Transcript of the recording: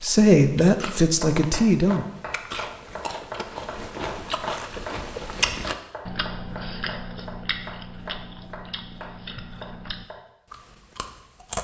Say, that fits like a T, don't it?